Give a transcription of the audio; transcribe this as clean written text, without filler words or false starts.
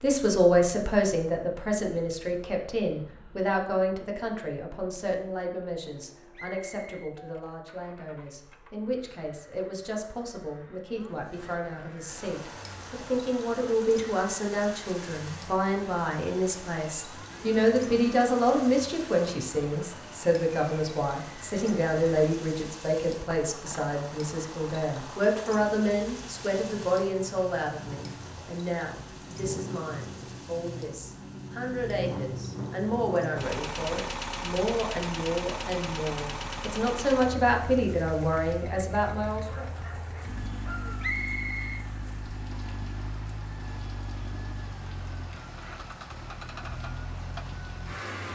This was always supposing that the present ministry kept in, without going to the country, upon certain labour measures unacceptable to the large landowners, in which case it was just possible Macheath might be thrown out of his seat. But thinking what it will be to us and our children by and by in this place. "You know that Biddy does a lot of mischief when she sings," said the governor's wife, sitting down in Lady Bridget's vacant place beside Mrs. Kildare. "Worked for other men, sweated the body and soul out of me, and now this is mine, all this. 100 acres, and more when I'm ready for it. More and more and more. It's not so much about Biddy that I'm worrying as about my Osric."